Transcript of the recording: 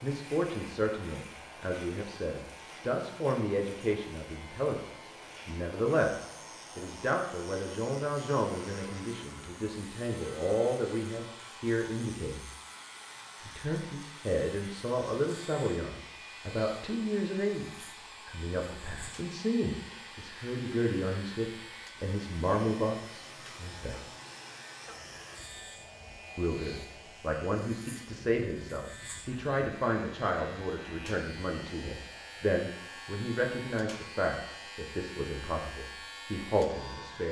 Misfortune certainly, as we have said, does form the education of the intelligence. Nevertheless, it is doubtful whether Jean Valjean was in a condition to disentangle all that we have here indicated. He turned his head and saw a little Savoyard, about 2 years of age, coming up the path and singing, his hurdy-gurdy on his hip and his marble box on his back. Bewildered, like one who seeks to save himself, he tried to find the child in order to return his money to him. Then, when he recognized the fact that this was impossible, he halted in despair.